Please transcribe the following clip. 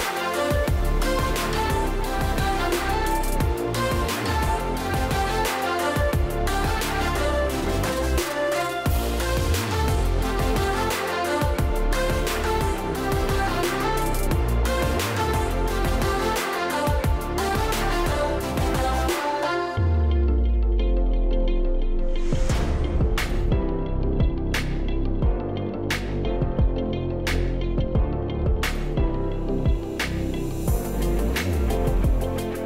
(no speech)